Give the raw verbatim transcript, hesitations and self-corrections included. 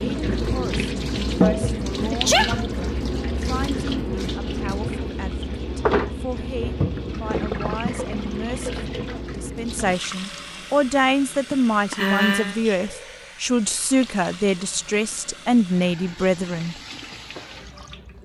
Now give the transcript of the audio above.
For he, by a wise and merciful dispensation, ordains that the mighty ones of the earth should succour their distressed and needy brethren.